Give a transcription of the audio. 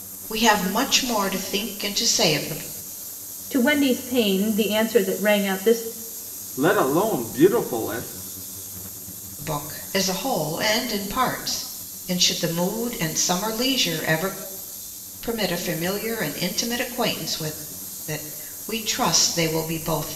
We have much more to think and to say of the... To Wendy's pain, the answer that rang out this... let alone beautiful as... book as a whole and in parts, and should the mood and summer leisure ever permit a familiar and intimate acquaintance with it, we trust they will be both